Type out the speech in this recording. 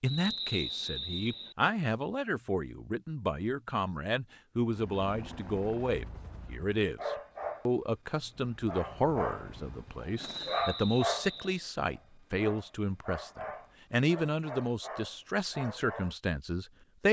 "In that case," said he, "I have a letter for you, written by your comrade, who was obliged to go away. Here it is." So accustomed to the horrors of the place, that the most sickly sight fails to impress them; and even under the most distressing circumstances, they